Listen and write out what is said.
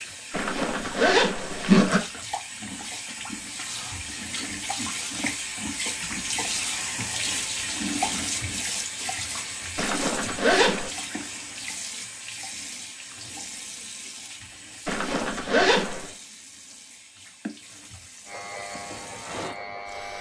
(no speech)